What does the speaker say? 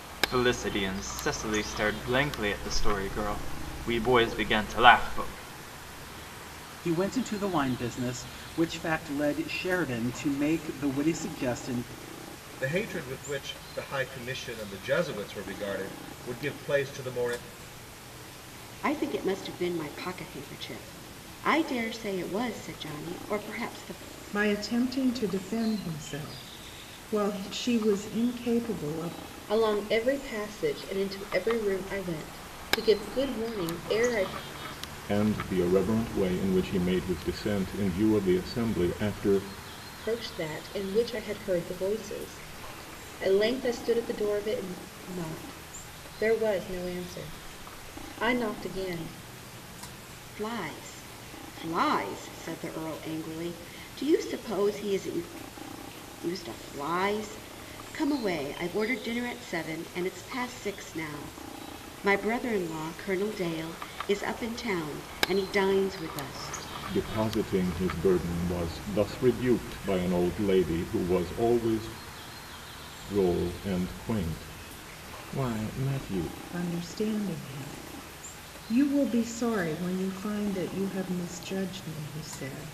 Felicity and Cecily stared blankly at the story girl. We boys began to laugh, but... He went into the wine business, which fact led Sheridan to make the witty suggestion. The hatred with which the High Commission and the Jesuits were regarded would give place to the more... I think it must have been my pocket handkerchief. I dare say it was, said Johnny, or perhaps the... By attempting to defend himself, while she was incapable of... Along every passage and into every room I went, to give good warning ere I... And the irreverent way in which he made his descent in view of the assembly after... Approached that in which I had heard the voices. At length I stood at the door of it and knocked. There was no answer. I knocked again. Flies. Flies, said the Earl angrily. Do you suppose he isn't used to flies? Come away. I've ordered dinner at 7, and it's past 6 now. My brother-in-law, Colonel Dale, is up in town, and he dines with us. Depositing his burden was thus rebuked by an old lady who was always droll and quaint. Why, Matthew. Understanding him. You will be sorry when you find that you have misjudged me, he said.